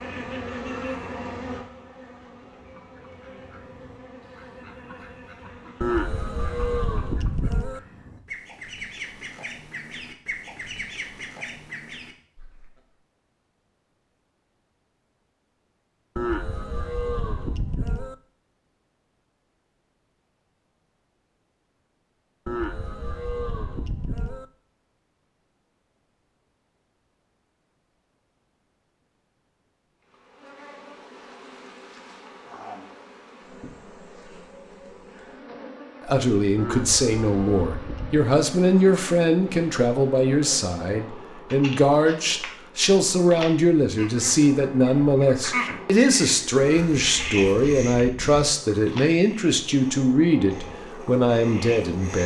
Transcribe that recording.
Utterlin could say no more. Your husband and your friend can travel by your side, and guards shall surround your litter to see that none molest you. It is a strange story, and I trust that it may interest you to read it when I am dead and buried.